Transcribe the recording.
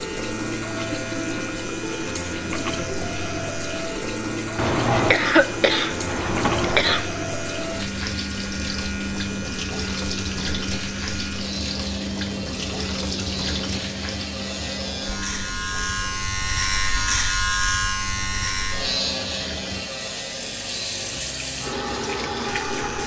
(no speech)